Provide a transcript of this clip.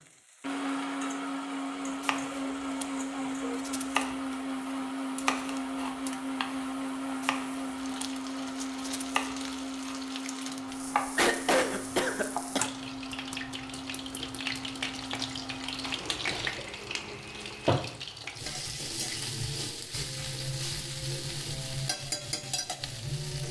(no speech)